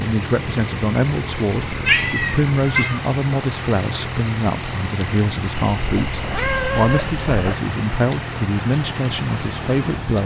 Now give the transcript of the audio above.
is represented on emerald sward, with primroses and other modest flowers springing up over the heels of his half-boots, while Mr. Sayers is impelled to the administration of his favourite blow